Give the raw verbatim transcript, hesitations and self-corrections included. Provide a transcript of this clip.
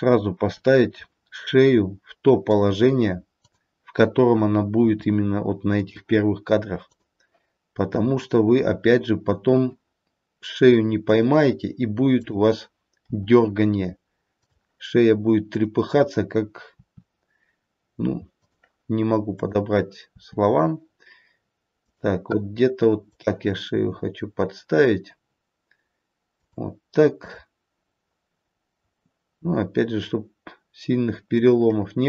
сразу поставить шею в то положение, в котором она будет именно вот на этих первых кадрах. Потому что вы опять же потом шею не поймаете и будет у вас дергание. Шея будет трепыхаться, как, ну, не могу подобрать слова. Так, вот где-то вот так я шею хочу подставить. Вот так. Ну, опять же, чтобы сильных переломов не